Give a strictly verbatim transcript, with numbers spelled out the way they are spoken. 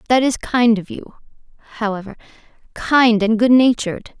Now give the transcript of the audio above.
That is kind of you. However, kind and good-natured.